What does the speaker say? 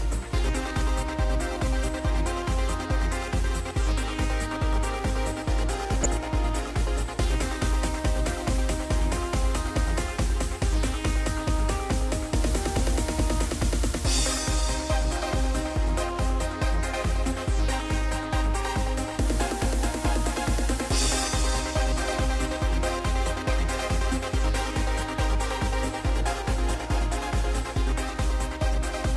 (no speech)